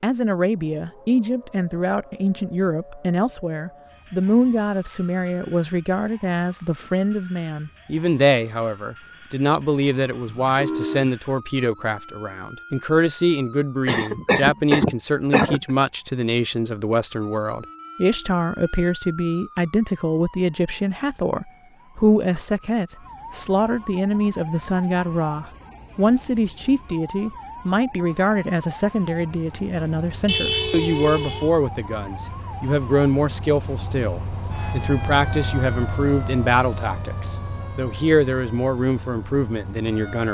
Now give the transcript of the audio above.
As in Arabia, Egypt, and throughout ancient Europe and elsewhere, the moon god of Sumeria was regarded as the friend of man. Even they, however, did not believe that it was wise to send the torpedo craft around. In courtesy and good breeding, Japanese can certainly teach much to the nations of the Western world. Ishtar appears to be identical with the Egyptian Hathor, who, as Sekhet, slaughtered the enemies of the sun god Ra. One city's chief deity might be regarded as a secondary deity at another center. You were before with the guns. You have grown more skillful still, and through practice you have improved in battle tactics, though here there is more room for improvement than in your gunnery.